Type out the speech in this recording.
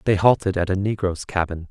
They halted at a Negro's cabin.